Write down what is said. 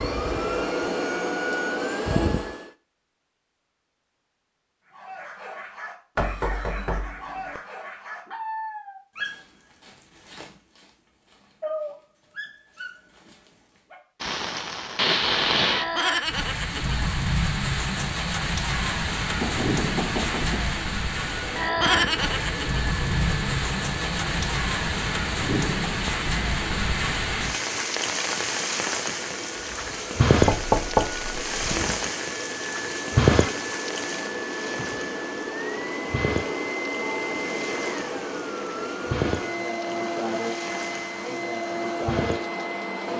(no speech)